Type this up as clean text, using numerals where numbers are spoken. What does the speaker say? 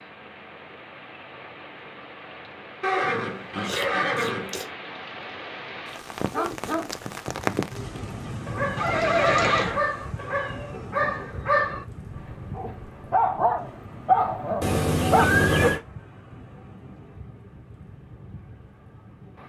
(no speech)